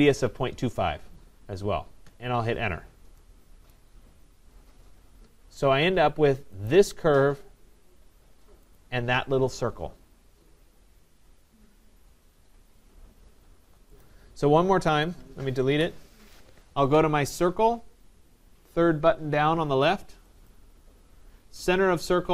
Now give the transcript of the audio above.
radius of 0.25 as well. And I'll hit enter. So I end up with this curve and that little circle. So one more time, let me delete it. I'll go to my circle, third button down on the left, center of circle.